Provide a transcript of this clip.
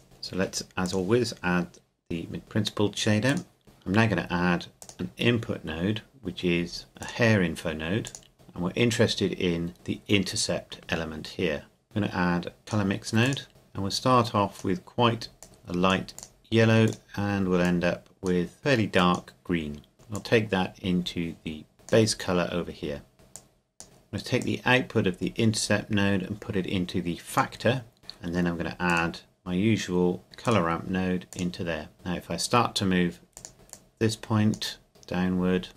So let's, as always, add the mid-principled shader. I'm now going to add an input node, which is a hair info node, and we're interested in the intercept element here. I'm going to add a color mix node, and we'll start off with quite a light yellow, and we'll end up with fairly dark green. I'll take that into the base color over here. I'm going to take the output of the intercept node and put it into the factor, and then I'm going to add my usual color ramp node into there. Now if I start to move this point downward,